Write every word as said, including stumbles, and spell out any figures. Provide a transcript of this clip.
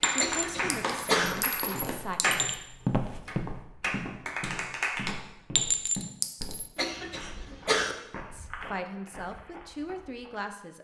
In case you heard a sound, please decide. Fight himself with two or three glasses